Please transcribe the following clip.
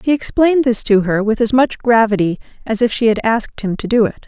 He explained this to her with as much gravity as if she had asked him to do it.